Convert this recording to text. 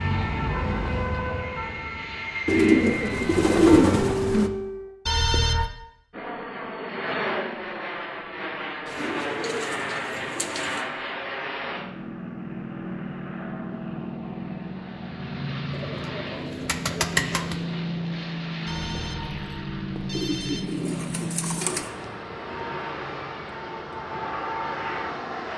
(no speech)